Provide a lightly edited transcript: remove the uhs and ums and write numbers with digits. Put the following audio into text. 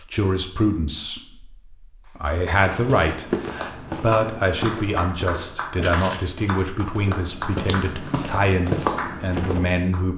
jurisprudence. I had the right, but I should be unjust. Did I not distinguish between this pretended science and the men who